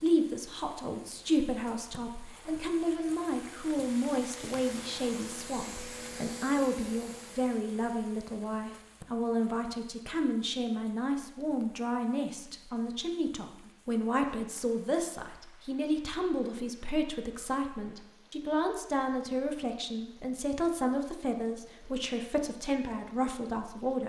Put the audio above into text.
Leave this hot old stupid housetop and come live in my cool, moist, wavy, shady swamp, and I will be your very loving little wife. I will invite her to come and share my nice, warm, dry nest on the chimney top." When Whitebird saw this sight, he nearly tumbled off his perch with excitement. She glanced down at her reflection and settled some of the feathers which her fit of temper had ruffled out of order.